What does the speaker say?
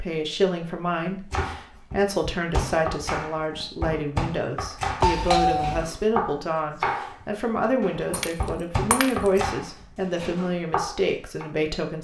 pay a shilling for mine." Ansel turned aside to some large lighted windows, the abode of a hospitable dawn, and from other windows there floated familiar voices and the familiar mistakes in Beethoven's